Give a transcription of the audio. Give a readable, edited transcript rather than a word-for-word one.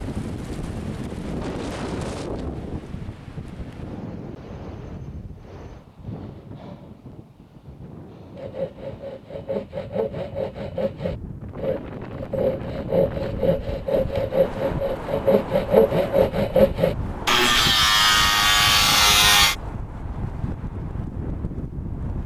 (no speech)